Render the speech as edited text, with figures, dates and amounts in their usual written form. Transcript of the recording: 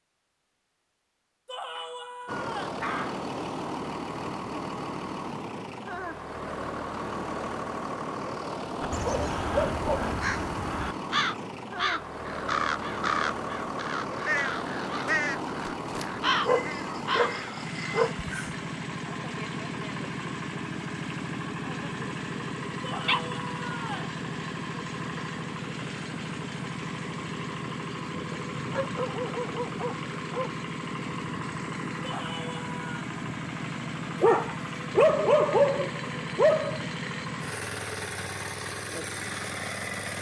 (no speech)